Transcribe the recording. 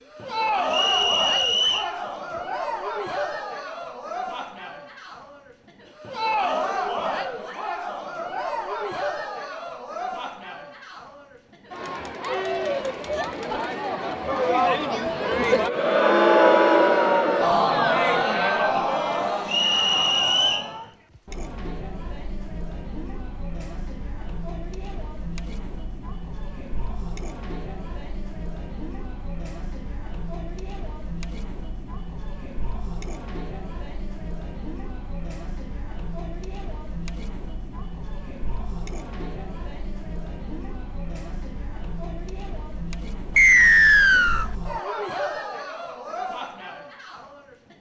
(no speech)